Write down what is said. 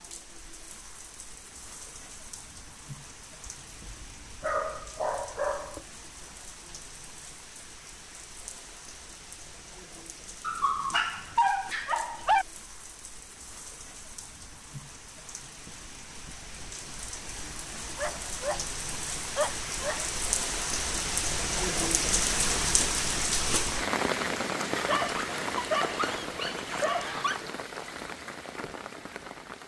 (no speech)